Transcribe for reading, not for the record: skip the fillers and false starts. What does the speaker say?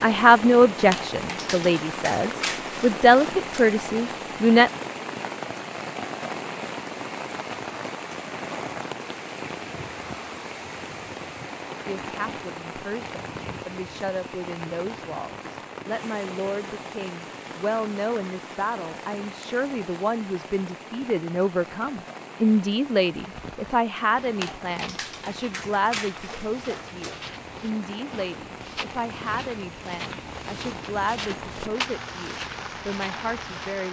"I have no objection," the lady says, with delicate courtesy. Lunete be a captive in Persia, but be shut up within those walls. Let my lord the king well know in this battle I am surely the one who has been defeated and overcome. Indeed, lady, if I had any plan, I should gladly propose it to you. Indeed, lady, if I had any plan, I should gladly propose it to you, though my heart is very